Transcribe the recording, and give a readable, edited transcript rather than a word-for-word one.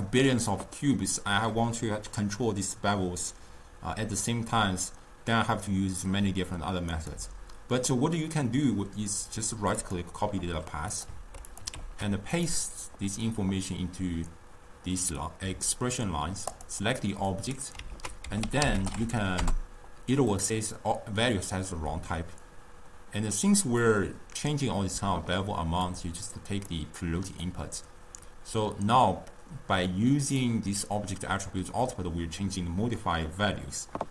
billions of qubits. I want to control these bevels at the same time. Then I have to use many different other methods. But what you can do is just right-click, copy the data path, and paste this information into these expression lines. Select the object, and then you can, it will say value as the wrong type. And since we're changing all this kind of bevel amounts, you just take the preload input. So now, by using this object attribute output, we're changing the modified values.